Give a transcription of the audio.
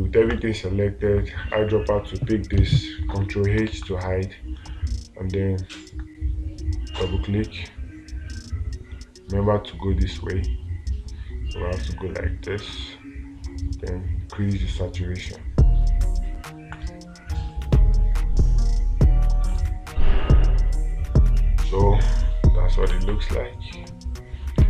With everything selected, eyedropper to pick this, Control H to hide, and then double click. Remember to go this way, so we have to go like this, then increase the saturation. So that's what it looks like.